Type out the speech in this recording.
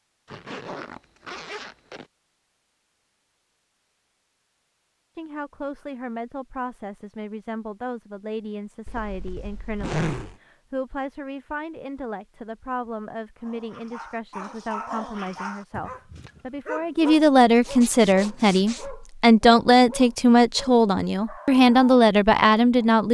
How closely her mental processes may resemble those of a lady in society in crinoline, who applies her refined intellect to the problem of committing indiscretions without compromising herself. But before I give you the letter, consider, Hetty, and don't let it take too much hold on you. Your hand on the letter, but Adam did not lose